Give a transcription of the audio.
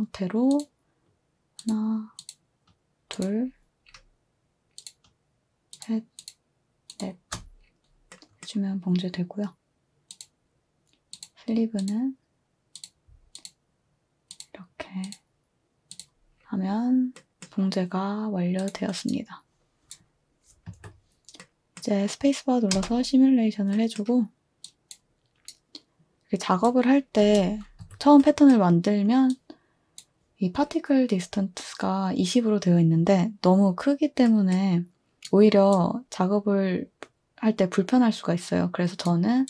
상태로 하나, 둘, 셋, 넷 해주면 봉제되고요. 슬리브는 이렇게 하면 봉제가 완료되었습니다. 이제 스페이스바 눌러서 시뮬레이션을 해주고, 이렇게 작업을 할 때 처음 패턴을 만들면 이 파티클 디스턴스가 20으로 되어 있는데 너무 크기 때문에 오히려 작업을 할 때 불편할 수가 있어요. 그래서 저는